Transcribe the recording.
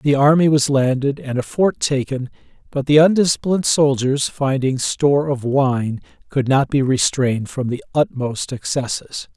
The army was landed and a fort taken, but the undisciplined soldiers, finding store of wine, could not be restrained from the utmost excesses.